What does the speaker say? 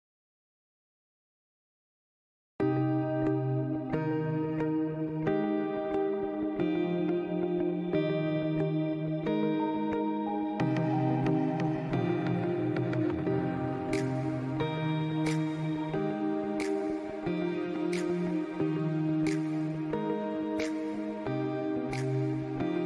(no speech)